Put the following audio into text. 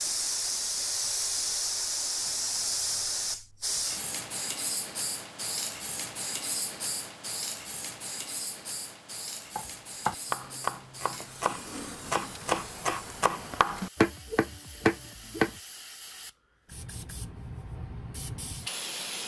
(no speech)